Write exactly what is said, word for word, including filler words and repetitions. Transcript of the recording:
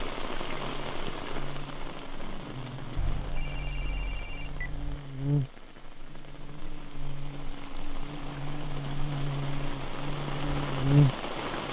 Mm-hmm.